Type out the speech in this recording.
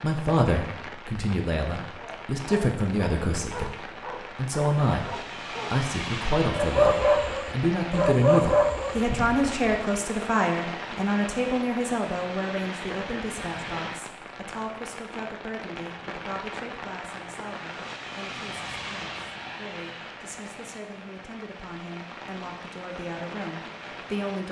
My father, continued Layla, is different from the other Kosekin, and so am I. I seek requital for love, and do not think it an evil. He had drawn his chair close to the fire, and on a table near his elbow were arranged the open dispatch box, a tall crystal jug of burgundy with a goblet-shaped glass and a salver, and a case of spirits. Willie dismissed the servant who attended upon him and locked the door of the outer room, the only door